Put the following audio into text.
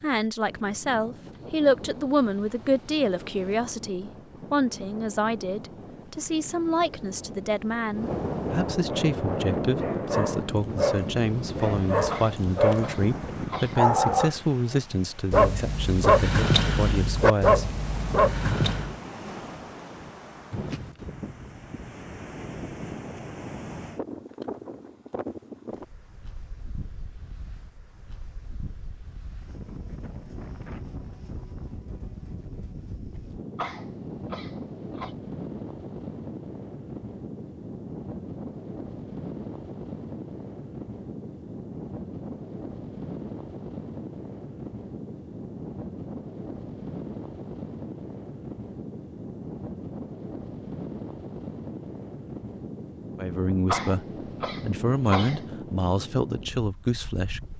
and, like myself, he looked at the woman with a good deal of curiosity, wanting, as I did, to see some likeness to the dead man. Perhaps his chief objective, since the talk with Sir James following his fight in the dormitory had been successful resistance to the exactions of the head of the body of squires. Quavering whisper, and for a moment Miles felt the chill of goose flesh